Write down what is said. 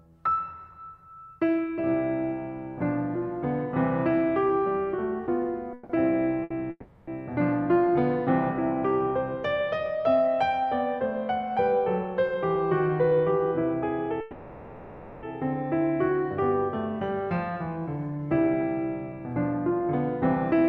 (no speech)